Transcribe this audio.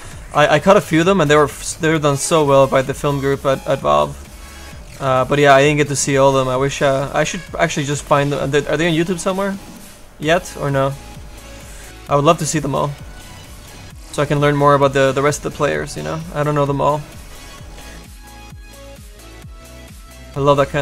I caught a few of them, and they were done so well by the film group at Valve. But yeah, I didn't get to see all of them. I wish I should actually just find them. Are they on YouTube somewhere yet or no? I would love to see them all, so I can learn more about the rest of the players. You know, I don't know them all. I love that kind